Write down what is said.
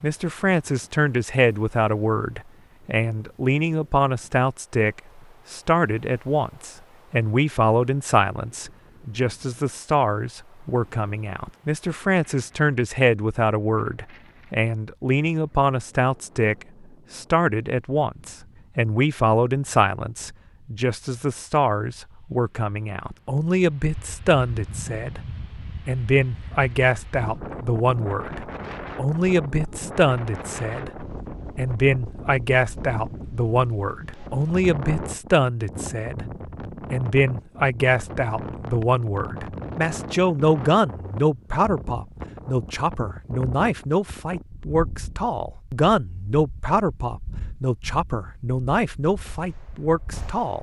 Mr. Francis turned his head without a word, and, leaning upon a stout stick, started at once, and we followed in silence, just as the stars were coming out. Mr. Francis turned his head without a word, and, leaning upon a stout stick, started at once, and we followed in silence, just as the stars were coming out. "Only a bit stunned," it said, and then I gasped out the one word. "Only a bit stunned," it said, and then I gasped out the one word. "Only a bit stunned," it said, and then I gasped out the one word. "Mass Joe, no gun, no powder pop, no chopper, no knife, no fight works tall. Gun, no powder pop, no chopper, no knife, no fight works tall."